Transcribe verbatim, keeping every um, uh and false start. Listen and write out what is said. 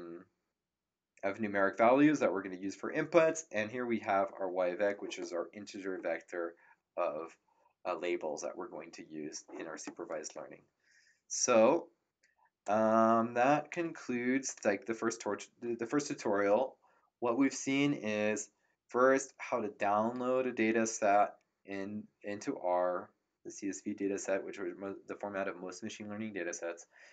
of numeric values that we're going to use for inputs. And here we have our yvec, which is our integer vector of uh, labels that we're going to use in our supervised learning. So um, that concludes like the first the first tutorial. What we've seen is first how to download a data set in into R, the C S V data set, which are the format of most machine learning data sets.